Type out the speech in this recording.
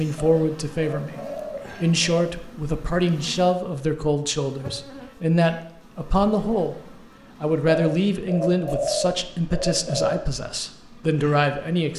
forward to favor me. In short, with a parting shove of their cold shoulders, in that, upon the whole, I would rather leave England with such impetus as I possess than derive any